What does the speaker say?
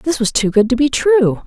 This was too good to be true.